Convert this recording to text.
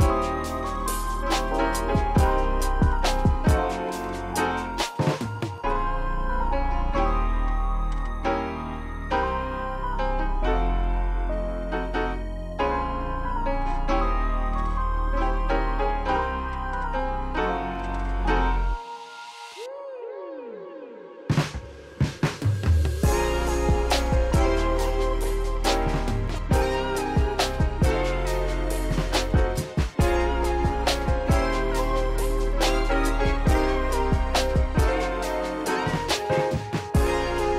(no speech)